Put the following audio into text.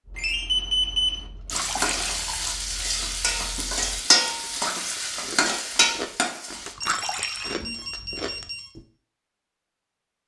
(no speech)